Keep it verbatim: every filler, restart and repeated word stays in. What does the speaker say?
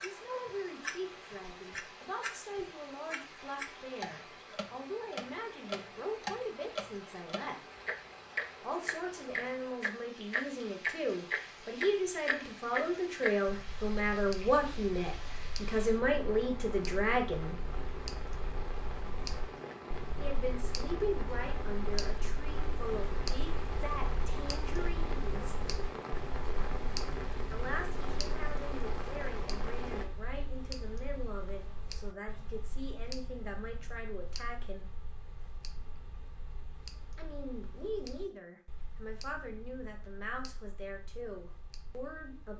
He's not a very big dragon, about the size of a large black bear, although I imagine he's grown quite a bit since I left. All sorts of animals might be using it too, but he decided to follow the trail no matter what he met, because it might lead to the dragon. He had been sleeping right under a tree full of big fat tangerines. At last he came out into the clearing and ran right into the middle of it so that he could see anything that might try to attack him. I mean, me neither. And my father knew that the mouse was there too. Or a